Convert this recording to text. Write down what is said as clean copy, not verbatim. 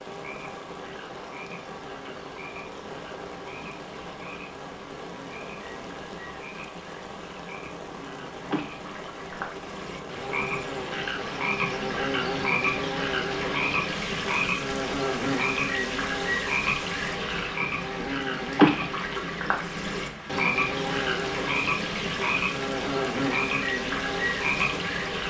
(no speech)